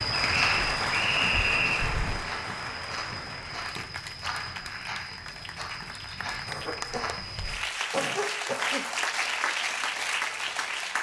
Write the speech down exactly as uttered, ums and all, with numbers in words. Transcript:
(no speech)